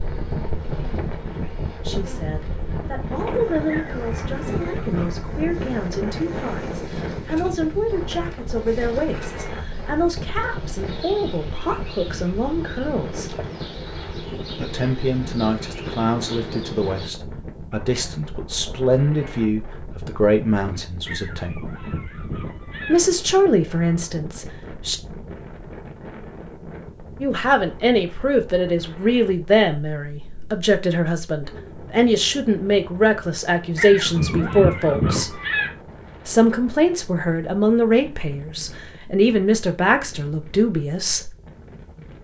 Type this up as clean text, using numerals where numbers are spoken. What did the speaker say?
She said that all the women and girls dress alike in those queer gowns in 2 parts, and those embroidered jackets over their waists, and those caps and horrible pot hooks and long curls. At 10 p.m. tonight, as the clouds lifted to the west, a distant but splendid view of the great mountains was obtained. Mrs. Charlie, for instance. "You haven't any proof that it is really them, Mary," objected her husband, "and you shouldn't make reckless accusations before folks." Some complaints were heard among the ratepayers, and even Mr. Baxter looked dubious.